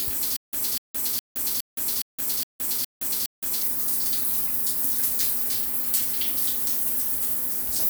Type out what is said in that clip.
(no speech)